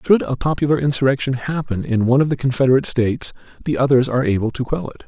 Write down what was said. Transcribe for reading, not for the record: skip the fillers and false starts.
Should a popular insurrection happen in one of the Confederate states, the others are able to quell it.